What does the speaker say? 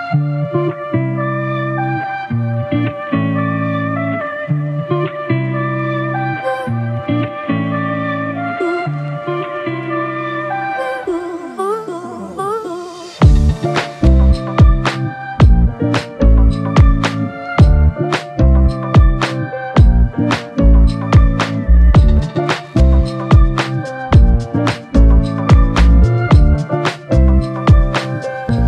(no speech)